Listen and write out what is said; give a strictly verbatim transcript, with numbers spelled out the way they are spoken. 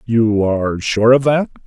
You are sure of that?